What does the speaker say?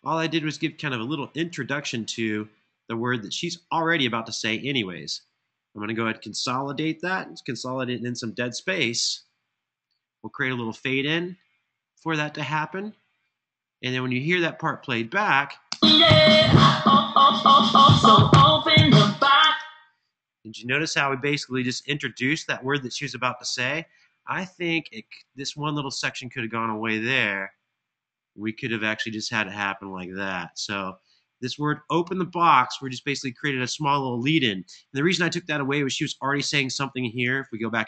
all I did was give kind of a little introduction to the word that she's already about to say anyways. I'm going to go ahead and consolidate that. Let's consolidate it in some dead space. We'll create a little fade in for that to happen. And then when you hear that part played back, did you notice how we basically just introduced that word that she was about to say? I think this one little section could have gone away there. We could have actually just had it happen like that. So this word open the box, we're just basically created a small little lead in. And the reason I took that away was she was already saying something here. If we go back